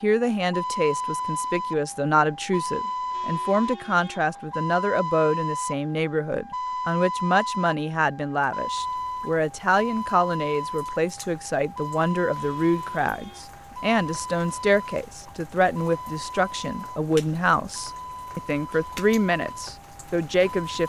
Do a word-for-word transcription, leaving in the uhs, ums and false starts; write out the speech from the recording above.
Here the hand of taste was conspicuous though not obtrusive, and formed a contrast with another abode in the same neighborhood, on which much money had been lavished, where Italian colonnades were placed to excite the wonder of the rude crags, and a stone staircase to threaten with destruction a wooden house. I think for three minutes, though Jacob shifted